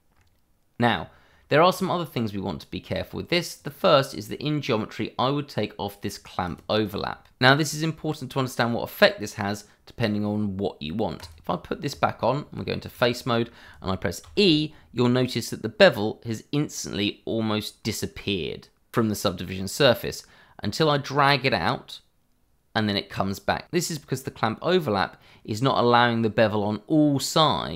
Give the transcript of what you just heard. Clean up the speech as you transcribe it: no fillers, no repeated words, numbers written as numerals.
Now, there are some other things we want to be careful with this. The first is that in geometry, I would take off this clamp overlap. Now, this is important to understand what effect this has depending on what you want. If I put this back on, and we go into face mode, and I press E, you'll notice that the bevel has instantly almost disappeared from the subdivision surface until I drag it out, and then it comes back. This is because the clamp overlap is not allowing the bevel on all sides